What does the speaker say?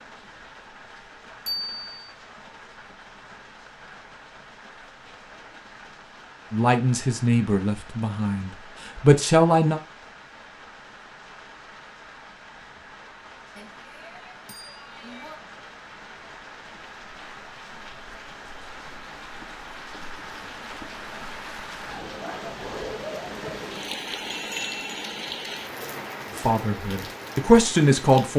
Lightens his neighbor left behind. But shall I not? Fatherhood. The question is called